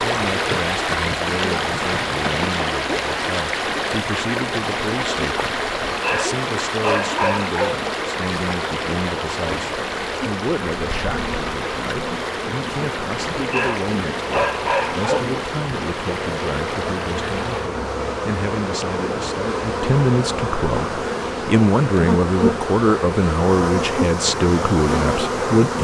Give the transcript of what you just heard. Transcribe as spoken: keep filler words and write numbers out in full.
He proceeded to the police station. A single-story stone building standing at the end of his house. He would have a shotgun, right? He can't possibly get away next week. Most of the time it would take a drive to her destination. And having decided to start at ten minutes to twelve, in wondering whether the quarter of an hour which had still to elapse would